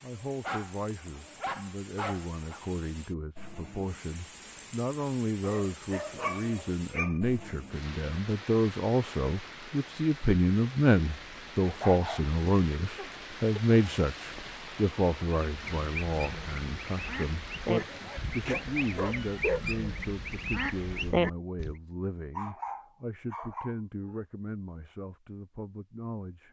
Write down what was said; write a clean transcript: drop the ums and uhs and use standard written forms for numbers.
I hold for vices, but everyone according to its proportion, not only those which reason and nature condemn, but those also which the opinion of men, though false and erroneous, has made such, if authorized by law and custom. But is it reason that, being so particular in my way of living, I should pretend to recommend myself to the public knowledge?